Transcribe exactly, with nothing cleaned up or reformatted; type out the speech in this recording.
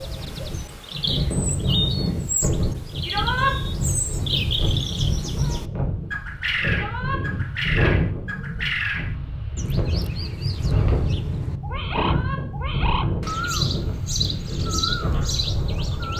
(no speech)